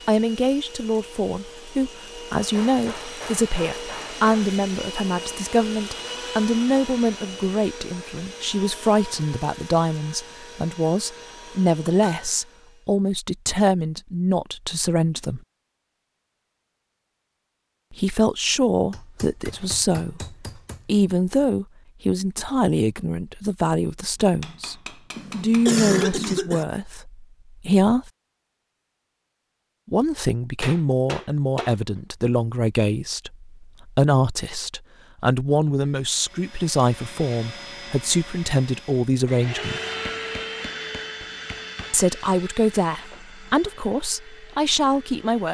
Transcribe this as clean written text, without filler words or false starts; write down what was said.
I am engaged to Lord Fawn, who, as you know, is a peer, and a member of Her Majesty's government, and a nobleman of great influence." She was frightened about the diamonds, and was, nevertheless, almost determined not to surrender them. He felt sure that it was so, even though he was entirely ignorant of the value of the stones. "Do you know what it is worth?" he asked. One thing became more and more evident the longer I gazed. An artist, and one with a most scrupulous eye for form, had superintended all these arrangements. Said I would go there, and of course I shall keep my word.